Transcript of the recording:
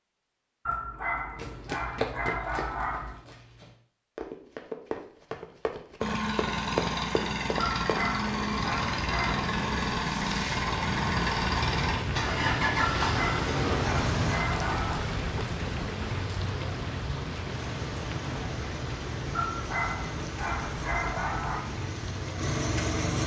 (no speech)